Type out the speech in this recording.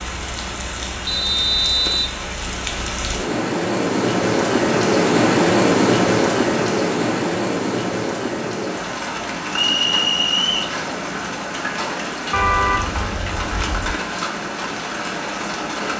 (no speech)